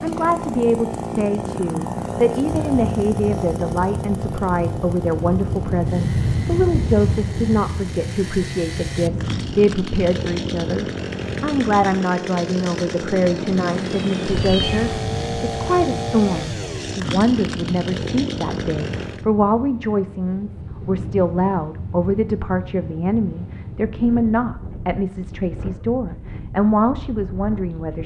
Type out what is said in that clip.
I'm glad to be able to say, too, that even in the heyday of their delight and surprise over their wonderful presents, the little Josephs did not forget to appreciate the gifts they had prepared for each other. "I'm glad I'm not driving over the prairie tonight," said Mr. Joseph. "It's quite a storm." The wonders would never cease that day, for while rejoicings were still loud over the departure of the enemy, there came a knock at Mrs. Tracy's door, and while she was wondering whether